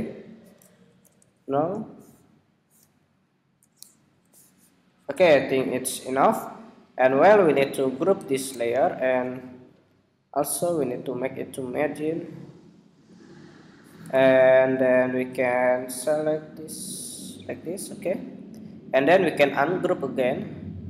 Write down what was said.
No? Okay, I think it's enough. And well, we need to group this layer, and also we need to make it to margin. And then we can select this like this, okay. And then we can ungroup again.